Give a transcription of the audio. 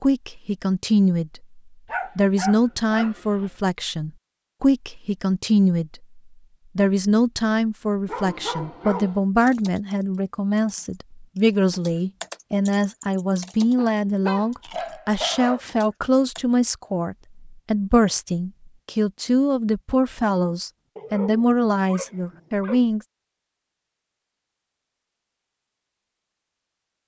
Quick, he continued. There is no time for reflection. Quick, he continued. There is no time for reflection. But the bombardment had recommenced vigorously, and as I was being led along, a shell fell close to my escort, and bursting, killed 2 of the poor fellows and demoralized their wings.